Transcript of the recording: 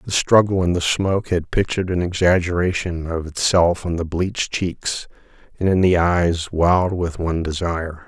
The struggle in the smoke had pictured an exaggeration of itself on the bleached cheeks and in the eyes wild with one desire.